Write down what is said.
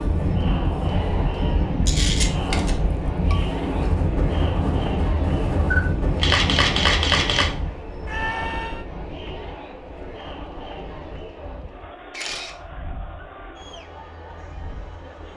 (no speech)